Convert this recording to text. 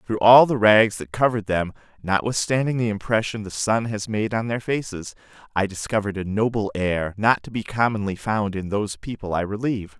through all the rags that covered them, notwithstanding the impression the sun has made on their faces, I discovered a noble air not to be commonly found in those people I relieve.